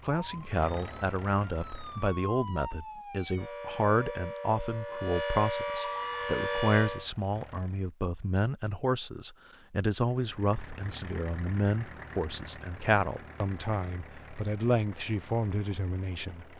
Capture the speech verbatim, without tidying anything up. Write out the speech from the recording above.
Classing cattle at a roundup by the old method is a hard and often cruel process that requires a small army of both men and horses and is always rough and severe on the men, horses and cattle. Some time, but at length she formed her determination.